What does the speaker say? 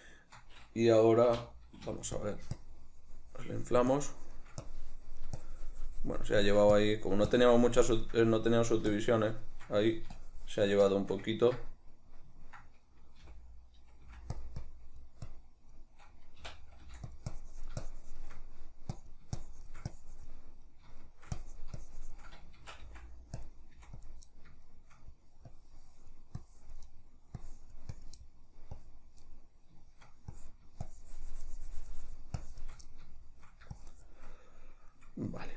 Y ahora vamos a ver, pues le inflamos. Bueno, se ha llevado ahí, como no teníamos subdivisiones, ahí se ha llevado un poquito. Vale.